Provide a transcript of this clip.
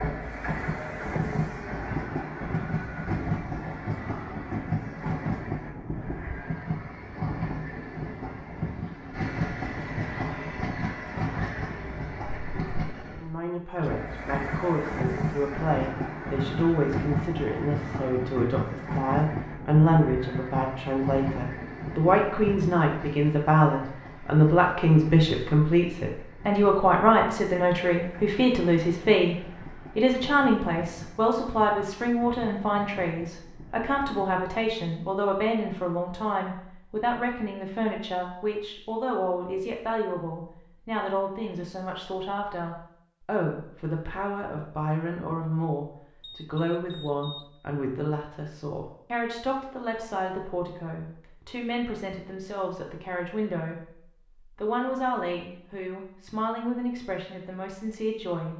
Minor poets write choruses to a play, they should always consider it necessary to adopt the style and language of a bad translator. The White Queen's Knight begins a ballad, and the Black King's Bishop completes it. And you are quite right, said the notary, who feared to lose his fee. It is a charming place, well supplied with spring water and fine trees, a comfortable habitation, although abandoned for a long time, without reckoning the furniture, which, although old, is yet valuable, now that old things are so much sought after. Oh, for the power of Byron or of Moore to glow with one, and with the latter soar. The carriage stopped at the left side of the portico. 2 men presented themselves at the carriage window. The one was Ali, who, smiling with an expression of the most sincere joy,